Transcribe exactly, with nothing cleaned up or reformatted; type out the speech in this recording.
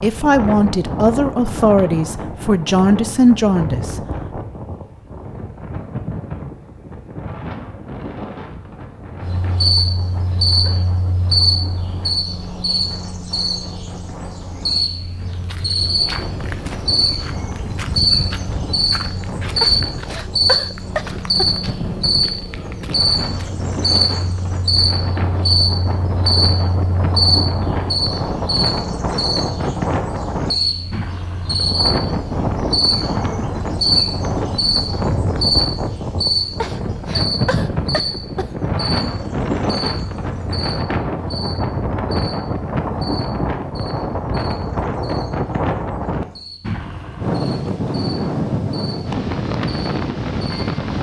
if I wanted other authorities for jaundice and jaundice,